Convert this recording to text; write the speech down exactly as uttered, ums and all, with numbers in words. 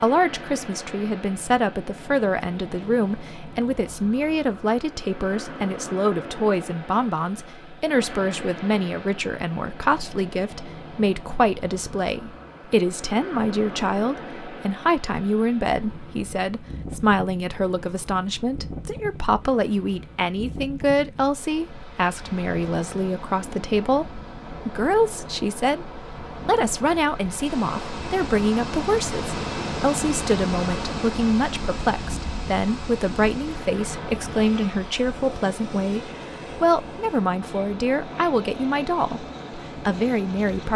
A large Christmas tree had been set up at the further end of the room, and with its myriad of lighted tapers and its load of toys and bonbons, interspersed with many a richer and more costly gift, made quite a display. "It is ten, my dear child, and high time you were in bed," he said, smiling at her look of astonishment. "Doesn't your papa let you eat anything good, Elsie?" asked Mary Leslie across the table. "Girls," she said, "let us run out and see them off. They're bringing up the horses." Elsie stood a moment, looking much perplexed, then, with a brightening face, exclaimed in her cheerful, pleasant way, "Well, never mind, Flora dear, I will get you my doll." A very merry party